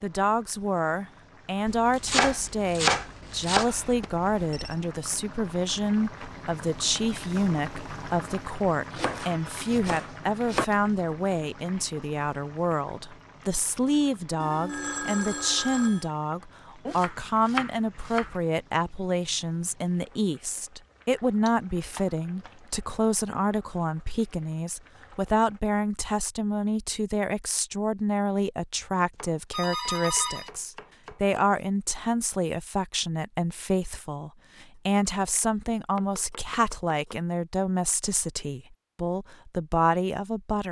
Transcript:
The dogs were, and are to this day, jealously guarded under the supervision of the chief eunuch of the court, and few have ever found their way into the outer world. The sleeve dog and the chin dog are common and appropriate appellations in the East. It would not be fitting to close an article on Pekingese without bearing testimony to their extraordinarily attractive characteristics. They are intensely affectionate and faithful, and have something almost cat-like in their domesticity. The body of a butterfly